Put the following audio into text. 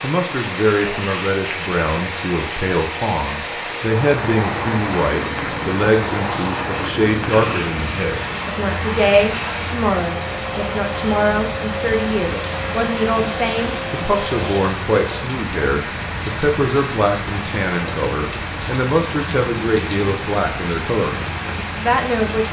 The mustards vary from a reddish-brown to a pale fawn, the head being creamy white, the legs and feet of a shade darker than the head. If not today, tomorrow. And if not tomorrow, in 30 years. Wasn't it all the same? The pups are born quite smooth-haired, the peppers are black and tan in color, and the mustards have a great deal of black in their coloring. It's for that noble